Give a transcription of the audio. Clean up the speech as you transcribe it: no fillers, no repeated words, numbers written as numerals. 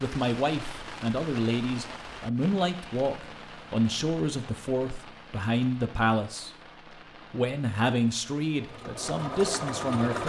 with my wife and other ladies a moonlight walk on the shores of the Forth behind the palace, when, having strayed at some distance from her